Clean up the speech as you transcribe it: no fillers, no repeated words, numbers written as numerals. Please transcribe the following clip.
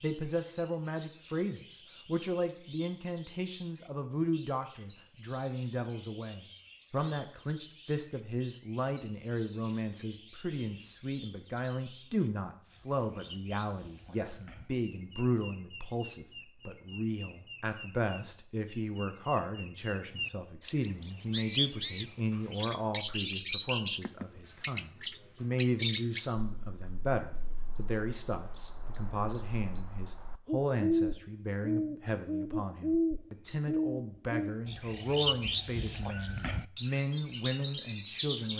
They possess several magic phrases, which are like the incantations of a voodoo doctor driving devils away. From that clenched fist of his, light and airy romances, pretty and sweet and beguiling, do not flow, but realities, yes, big and brutal and repulsive, but real. At the best, if he work hard and cherish himself exceedingly, he may duplicate any or all previous performances of his kind. He may even do some of them better. But there he stops, the composite hand of his whole ancestry bearing heavily upon him, a timid old beggar into a roaring spate of humanity. Men, women, and children